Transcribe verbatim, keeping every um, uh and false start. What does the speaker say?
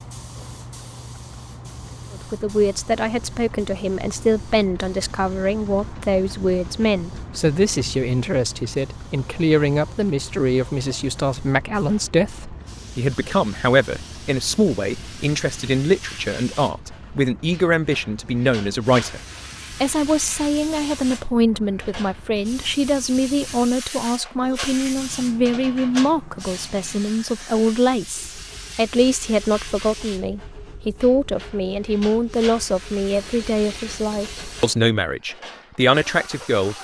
With the words that I had spoken to him, and still bent on discovering what those words meant. So this is your interest, he said, in clearing up the mystery of Missus Eustace Macallan's death? He had become, however, in a small way, interested in literature and art, with an eager ambition to be known as a writer. As I was saying, I have an appointment with my friend. She does me the honour to ask my opinion on some very remarkable specimens of old lace. At least he had not forgotten me. He thought of me, and he mourned the loss of me every day of his life. There was no marriage. The unattractive girl